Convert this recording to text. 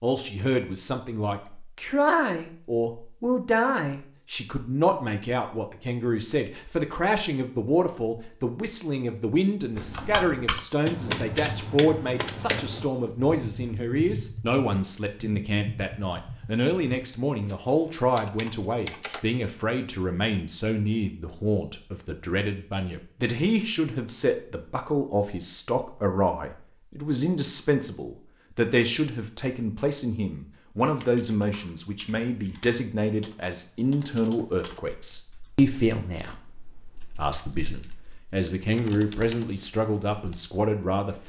All she heard was something like "Cry, or we'll die." She could not make out what the Kangaroo said, for the crashing of the waterfall, the whistling of the wind, and the scattering of stones as they dashed forward made such a storm of noises in her ears. No one slept in the camp that night, and early next morning the whole tribe went away, being afraid to remain so near the haunt of the dreaded Bunyip. That he should have set the buckle of his stock awry, it was indispensable that there should have taken place in him one of those emotions which may be designated as internal earthquakes. How do you feel now? Asked the Bittern, as the Kangaroo presently struggled up and squatted rather